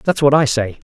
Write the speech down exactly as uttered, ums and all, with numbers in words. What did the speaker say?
That's what I say.